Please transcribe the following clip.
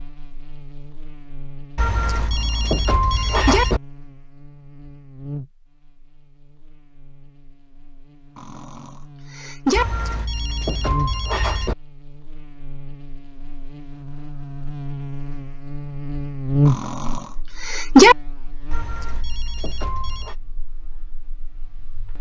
Ya, ya,